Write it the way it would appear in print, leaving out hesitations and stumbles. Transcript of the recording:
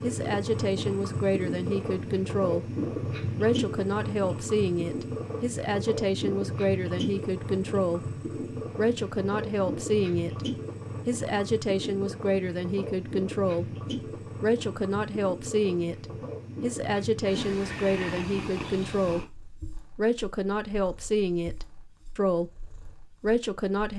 His agitation was greater than he could control. Rachel could not help seeing it. His agitation was greater than he could control. Rachel could not help seeing it. His agitation was greater than he could control. Rachel could not help seeing it. His agitation was greater than he could control. Rachel could not help seeing it. Rachel could not